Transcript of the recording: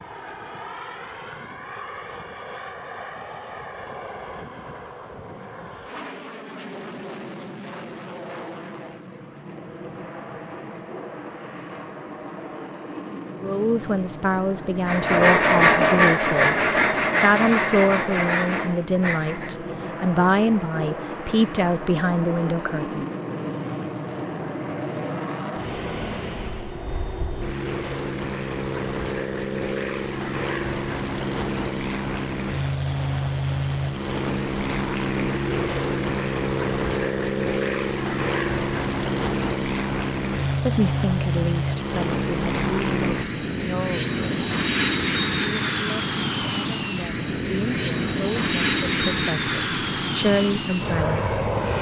Rose when the sparrows began to walk out of the roof holes, sat on the floor of the room in the dim light, and by peeped out behind the window curtains. Let me think at least that if you had really loved me, no, if you had loved me forever and ever, the interim closed off its perspective, surely and silently.